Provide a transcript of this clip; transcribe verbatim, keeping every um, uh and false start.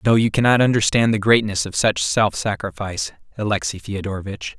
Though you cannot understand the greatness of such self-sacrifice, Alexey Fyodorovitch,